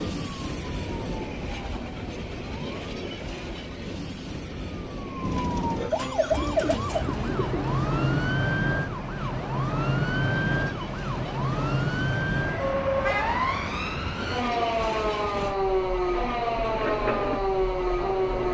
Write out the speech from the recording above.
(no speech)